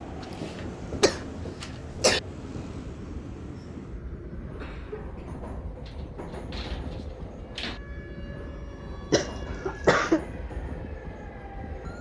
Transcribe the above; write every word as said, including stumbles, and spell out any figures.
(no speech)